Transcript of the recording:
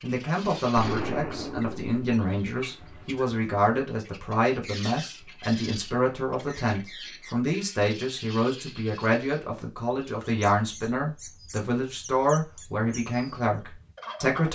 In the camp of the lumberjacks and of the Indian rangers he was regarded as the pride of the mess and the inspirator of the tent. From these stages he rose to be a graduate of the college of the yarn spinner, the village store, where he became clerk, secretary